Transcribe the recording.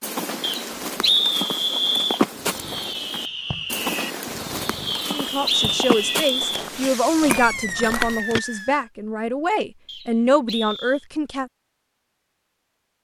Cop should show his face. You have only got to jump on the horse's back and ride away, and nobody on earth can catch